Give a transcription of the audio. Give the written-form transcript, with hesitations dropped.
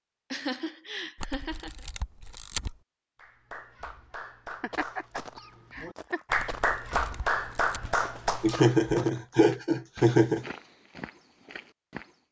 (no speech)